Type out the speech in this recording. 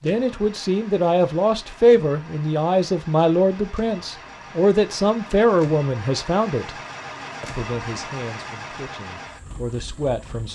then it would seem that I have lost favor in the eyes of my lord the prince, or that some fairer woman has found it. To prevent his hands from twitching, or the sweat from